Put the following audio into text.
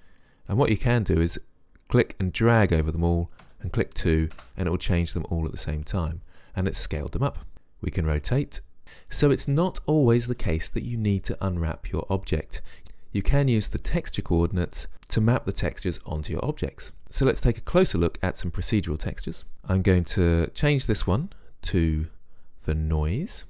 And what you can do is click and drag over them all and click 2 and it will change them all at the same time, and it's scaled them up. We can rotate. So it's not always the case that you need to unwrap your object. You can use the texture coordinates to map the textures onto your objects. So let's take a closer look at some procedural textures. I'm going to change this one to the noise.